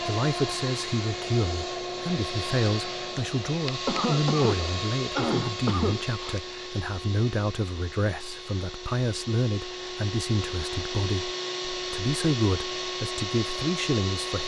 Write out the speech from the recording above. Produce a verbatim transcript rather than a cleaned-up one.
The Lyford says he will cure me, and if he fails, I shall draw up a memorial and lay it before the Dean in chapter, and have no doubt of redress from that pious, learned, and disinterested body. To be so good as to give three shillings for